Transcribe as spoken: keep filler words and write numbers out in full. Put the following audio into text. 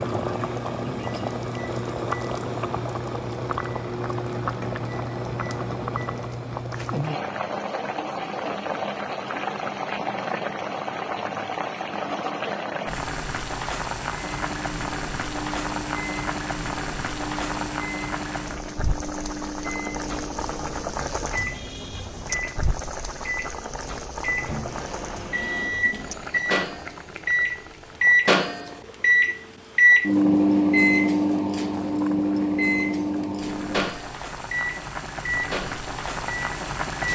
(no speech)